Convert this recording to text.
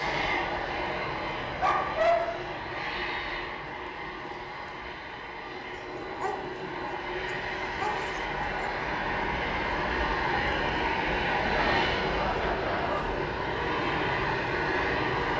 (no speech)